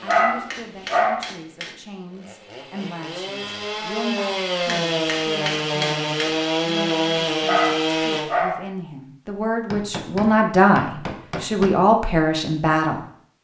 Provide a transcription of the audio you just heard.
I understood that centuries of chains and lashes will not within him. The word which will not die, should we all perish in battle.